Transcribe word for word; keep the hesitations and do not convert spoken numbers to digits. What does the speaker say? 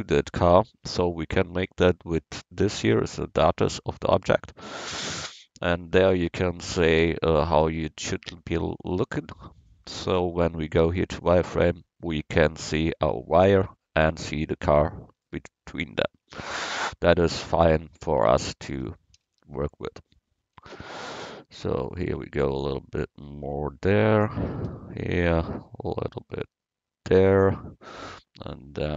that car. So we can make that with this here is the data of the object. And there you can say uh, how you should be looking. So when we go here to wireframe, we can see our wire and see the car between them. That is fine for us to work with. So here we go a little bit more there, here, a little bit there, and then